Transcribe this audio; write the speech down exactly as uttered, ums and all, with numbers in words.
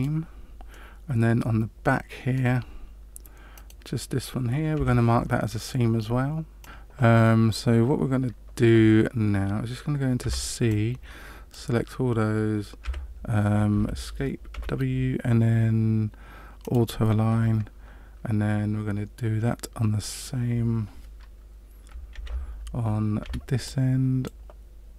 And then on the back here, just this one here, we're going to mark that as a seam as well. Um, so what we're going to do now is just going to go into C, select all those, um, escape W, and then auto align, and then we're going to do that on the same on this end,